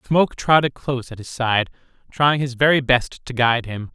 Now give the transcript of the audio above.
Smoke trotted close at his side, trying his very best to guide him.